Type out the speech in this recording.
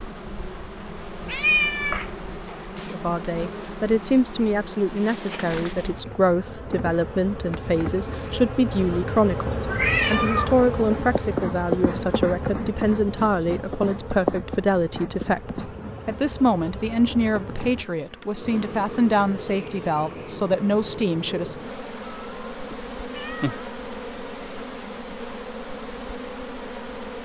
of our day, but it seems to me absolutely necessary that its growth, development, and phases should be duly chronicled, and the historical and practical value of such a record depends entirely upon its perfect fidelity to fact. At this moment the engineer of the Patriot was seen to fasten down the safety valve so that no steam should escape.